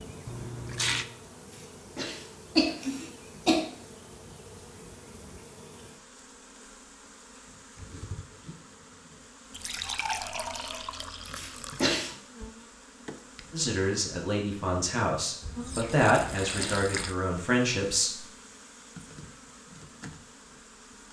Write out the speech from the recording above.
Visitors at Lady Fawn's house, but that, as regarded her own friendships,